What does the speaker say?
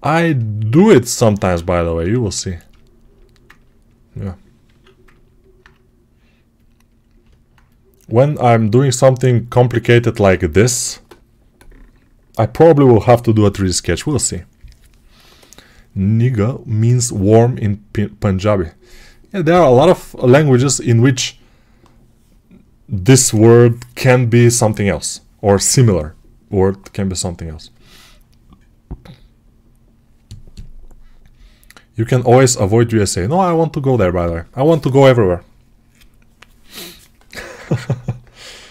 I do it sometimes, by the way, you will see. Yeah. When I'm doing something complicated like this, I probably will have to do a 3D sketch, we'll see. Nigga means warm in Punjabi. Yeah, there are a lot of languages in which this word can be something else, or similar word can be something else. You can always avoid USA. No, I want to go there, by the way. I want to go everywhere.